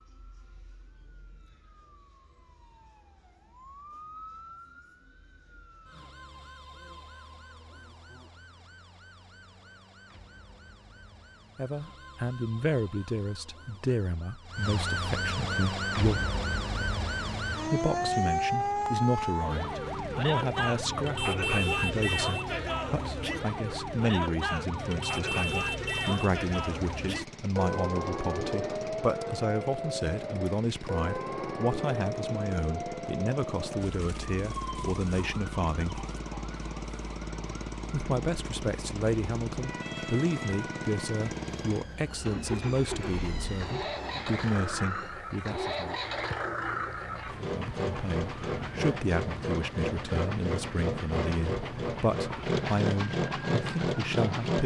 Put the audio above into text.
Ever and invariably, dearest, dear Emma, most affectionately, The box you mention is not arrived, nor have I a scrap of a pen from Davison, but I guess many reasons influenced his conduct in bragging of his riches and my honourable poverty. But as I have often said, and with honest pride, what I have is my own. It never cost the widow a tear, or the nation a farthing. With my best respects to Lady Hamilton, believe me, dear sir, your Excellency's most obedient servant, good nursing, with that should the Admiralty wish me to return in the spring for another year, but I own, I think we shall have